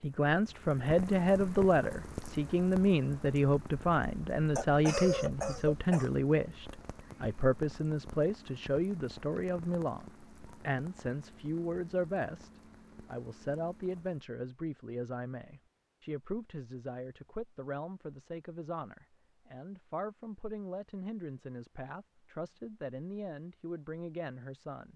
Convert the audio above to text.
He glanced from head to head of the letter, seeking the means that he hoped to find, and the salutation he so tenderly wished. I purpose in this place to show you the story of Milon, and since few words are best, I will set out the adventure as briefly as I may. She approved his desire to quit the realm for the sake of his honor, and, far from putting let and hindrance in his path, trusted that in the end he would bring again her son.